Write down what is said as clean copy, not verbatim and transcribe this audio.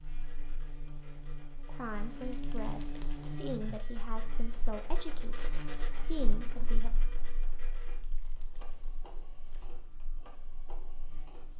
Time for his bread, seeing that he has been so educated, seeing that we have